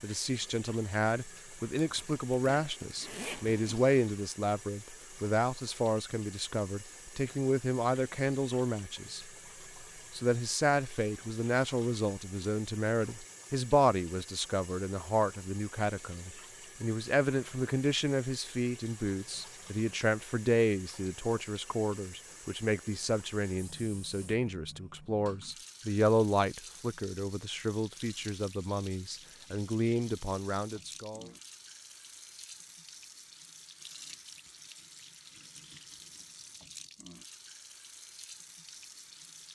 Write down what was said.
the deceased gentleman had, with inexplicable rashness, made his way into this labyrinth, without, as far as can be discovered, taking with him either candles or matches, so that his sad fate was the natural result of his own temerity. His body was discovered in the heart of the new catacomb, and it was evident from the condition of his feet and boots that he had tramped for days through the tortuous corridors which make these subterranean tombs so dangerous to explorers. The yellow light flickered over the shriveled features of the mummies and gleamed upon rounded skulls.